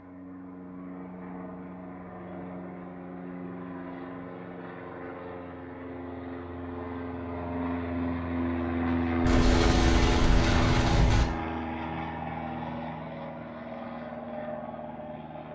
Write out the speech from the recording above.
(no speech)